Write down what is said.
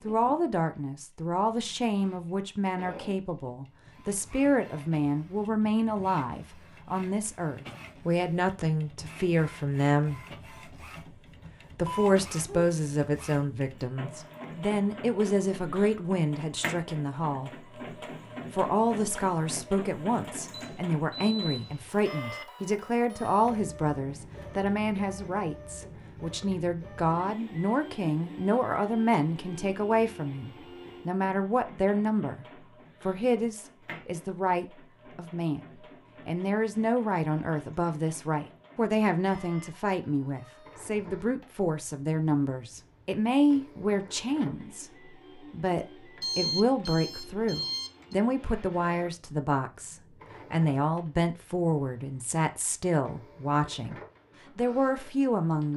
Through all the darkness, through all the shame of which men are capable, the spirit of man will remain alive on this earth. We had nothing to fear from them. The forest disposes of its own victims. Then it was as if a great wind had struck in the hall. For all the scholars spoke at once, and they were angry and frightened. He declared to all his brothers that a man has rights, which neither God, nor king, nor other men can take away from him, no matter what their number. For his is the right of man, and there is no right on earth above this right, for they have nothing to fight me with, save the brute force of their numbers. It may wear chains, but it will break through. Then we put the wires to the box, and they all bent forward and sat still, watching. There were a few among